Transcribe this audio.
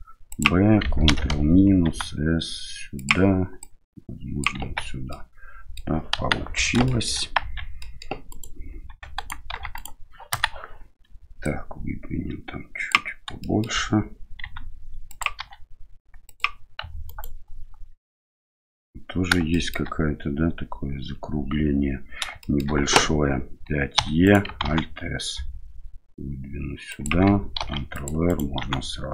B, Ctrl-минус, S сюда, возможно, сюда. Так, получилось. Так, выдвинем там чуть побольше. Тоже есть какая-то, да, такое закругление небольшое. 5E, Alt-S. Выдвину сюда, Ctrl-R, можно сразу.